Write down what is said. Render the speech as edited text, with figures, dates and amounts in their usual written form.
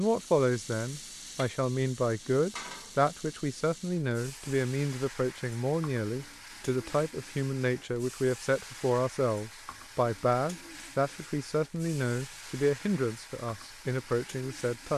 What follows then, I shall mean by good that which we certainly know to be a means of approaching more nearly to the type of human nature which we have set before ourselves, by bad that which we certainly know to be a hindrance to us in approaching the said type.